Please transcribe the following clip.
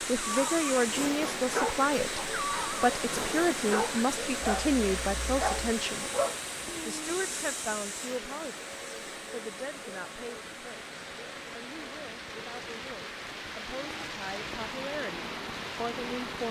With vigor your genius will supply it, but its purity must be continued by close attention. The stewards have found few apologies, for the dead cannot pay for praise, and we will, without reward, oppose the tide of popularity, for the new